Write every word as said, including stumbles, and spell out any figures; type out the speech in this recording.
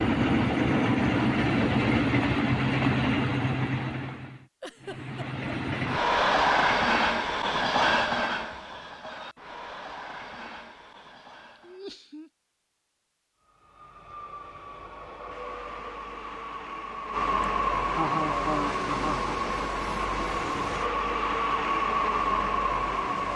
(no speech)